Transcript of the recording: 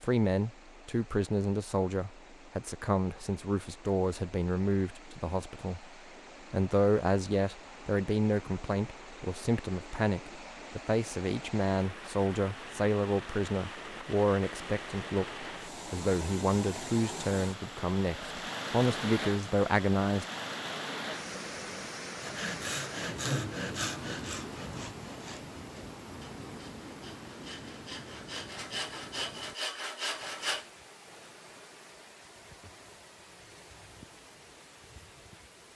3 men, 2 prisoners and a soldier, had succumbed since Rufus Dawes had been removed to the hospital, and though as yet there had been no complaint or symptom of panic, the face of each man, soldier, sailor or prisoner wore an expectant look, as though he wondered whose turn would come next. Honest Vickers, though agonized,